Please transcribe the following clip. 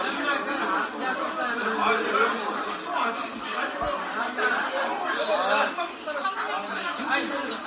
(no speech)